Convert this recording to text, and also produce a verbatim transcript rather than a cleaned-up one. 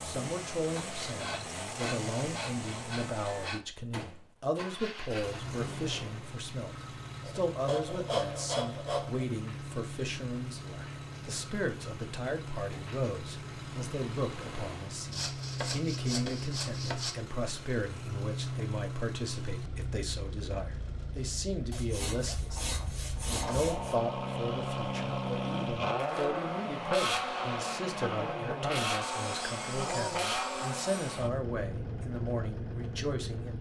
Some were trolling for salmon, with a lone Indian in the bow of each canoe. Others with poles were fishing for smelt. Still others with nets sunk waiting for fishermen's luck. The spirits of the tired party rose as they looked upon the sea, indicating the contentment and prosperity in which they might participate if they so desired. They seemed to be a listless lot, with no thought for the future, but even though the immediate present, they insisted on entertaining us in this comfortable cabin, and sent us on our way in the morning, rejoicing in